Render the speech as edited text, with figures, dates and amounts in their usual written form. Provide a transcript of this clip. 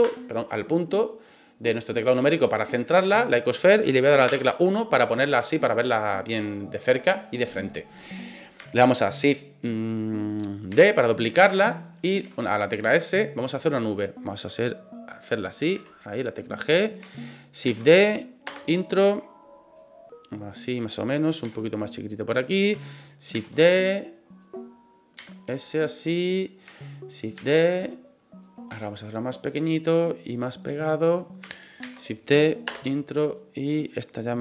al punto de nuestro teclado numérico para centrarla, la Icosphere, y le voy a dar a la tecla 1 para ponerla así, para verla bien de cerca y de frente. Le damos a Shift D para duplicarla y a la tecla S vamos a hacer una nube. Vamos a hacerla así, ahí la tecla G, Shift D, intro, así más o menos, un poquito más chiquitito por aquí, Shift D, S así, Shift D, ahora vamos a hacerlo más pequeñito y más pegado, Shift D, intro, y esta ya